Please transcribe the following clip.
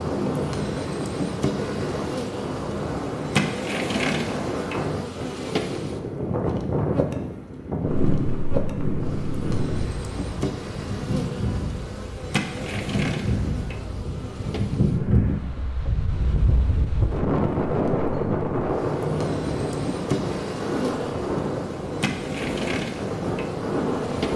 (no speech)